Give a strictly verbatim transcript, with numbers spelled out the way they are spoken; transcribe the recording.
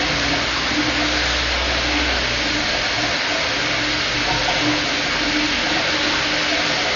(no speech)